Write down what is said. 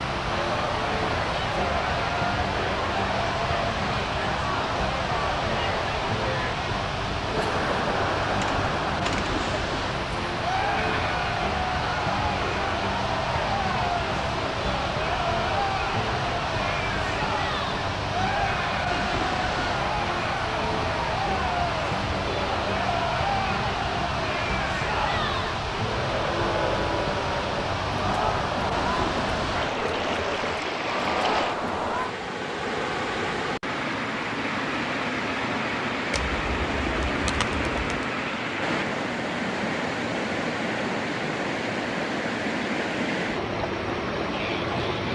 (no speech)